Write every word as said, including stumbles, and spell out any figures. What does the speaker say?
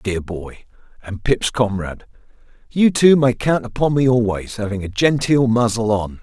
dear boy, and Pip's comrade. You two may count upon me always, having a genteel muzzle on.